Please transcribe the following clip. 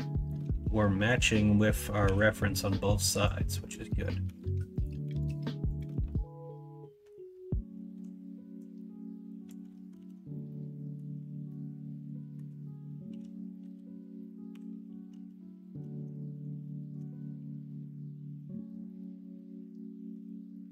we're matching with our reference on both sides, which is good.